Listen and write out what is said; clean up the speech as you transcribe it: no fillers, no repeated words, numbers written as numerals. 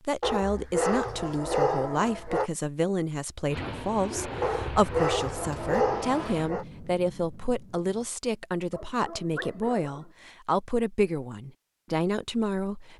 That child is not to lose her whole life because a villain has played her false. Of course she'll suffer. Tell him that if he'll put a little stick under the pot to make it boil, I'll put a bigger one. Dine out tomorrow,